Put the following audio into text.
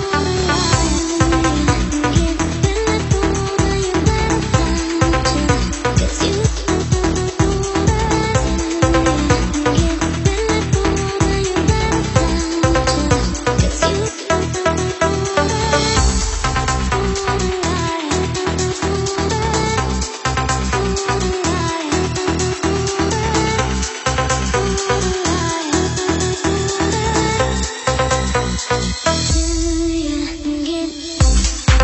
(no speech)